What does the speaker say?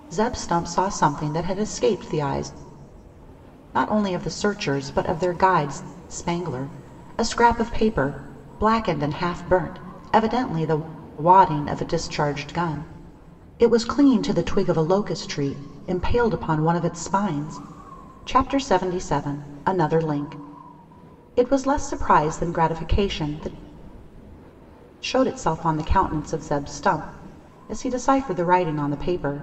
Zeb Stump saw something that had escaped the eyes, not only of the searchers, but of their guide Spangler. A scrap of paper, blackened and half burnt, evidently the wadding of a discharged gun. It was clinging to the twig of a locust tree, impaled upon one of its spines. Chapter 77. Another Link. It was less surprise than gratification that showed itself on the countenance of Zeb Stump as he deciphered the writing on the paper.